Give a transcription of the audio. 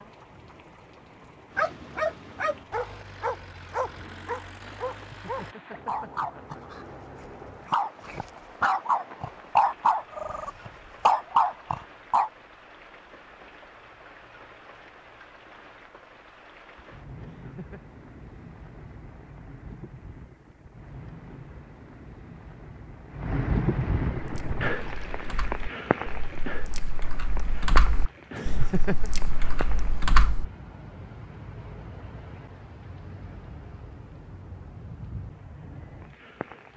(no speech)